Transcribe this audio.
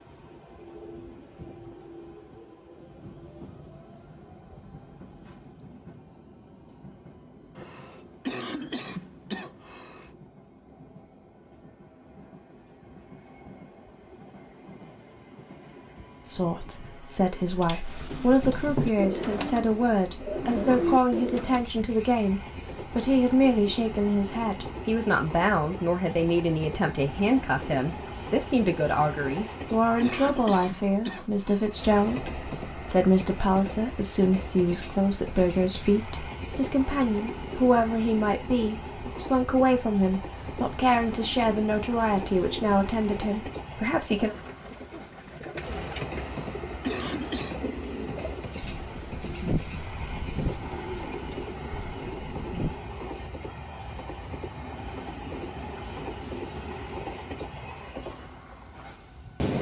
"Sort," said his wife. One of the croupiers had said a word, as though calling his attention to the game, but he had merely shaken his head. He was not bound, nor had they made any attempt to handcuff him. This seemed a good augury. "You are in trouble, I fear, Mr. Fitzgerald," said Mr. Palliser as soon as he was close at Burger's feet. His companion, whoever he might be, slunk away from him, not caring to share the notoriety which now attended him. "Perhaps he can..."